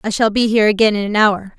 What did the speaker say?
I shall be here again in an hour.